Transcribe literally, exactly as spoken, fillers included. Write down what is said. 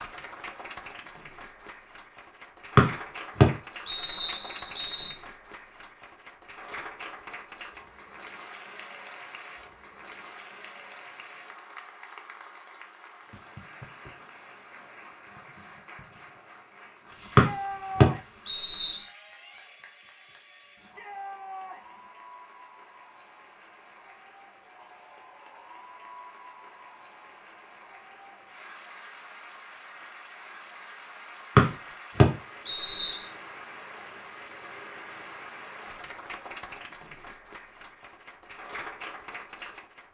(no speech)